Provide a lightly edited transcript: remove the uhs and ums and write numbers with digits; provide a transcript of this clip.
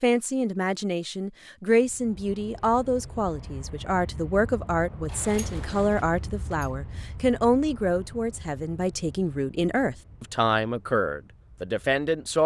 Fancy and imagination, grace and beauty, all those qualities which are to the work of art what scent and color are to the flower, can only grow towards heaven by taking root in earth. Time occurred. The defendant saw